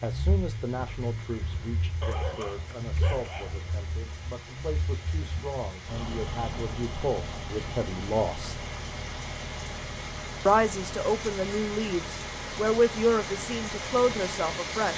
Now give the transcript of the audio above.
As soon as the national troops reached Vicksburg, an assault was attempted, but the place was too strong and the attack was repulsed with heavy loss. Rises to open the new leaves, wherewith Europe is seen to clothe herself afresh.